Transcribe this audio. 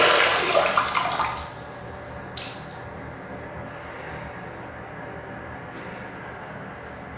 (no speech)